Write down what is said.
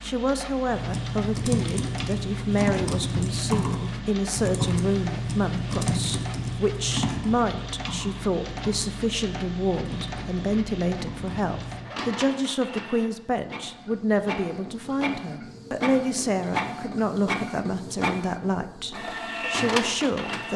She was, however, of opinion that if Mary was concealed in a certain room at Manor Cross, which might, she thought, be sufficiently warmed and ventilated for health, the judges of the Queen's Bench would never be able to find her. But Lady Sarah could not look at the matter in that light. She was sure that